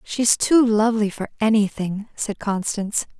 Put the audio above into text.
"She's too lovely for anything," said Constance.